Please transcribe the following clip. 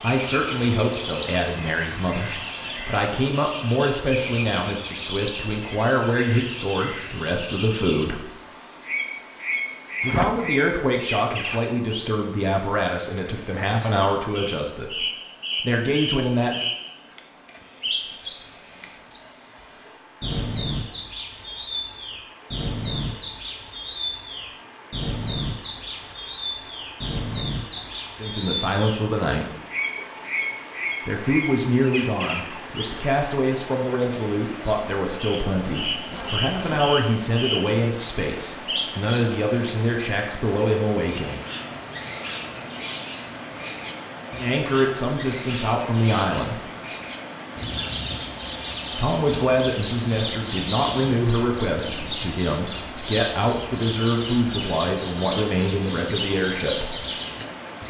"I certainly hope so," added Mary's mother. "But I came up more especially now, Mr. Swift, to inquire where you had stored the rest of the food." We found that the earthquake shock had slightly disturbed the apparatus, and it took them half an hour to adjust it. Their gaze went in that... in the silence of the night. Their food was nearly gone, yet the castaways from the Resolute thought there was still plenty. For half an hour he sent it away into space, none of the others in their shacks below him awakening. An anchor at some distance out from the island. Tom was glad that Mrs. Nestor did not renew her request to him to get out the reserve food supply from what remained in the wreck of the airship.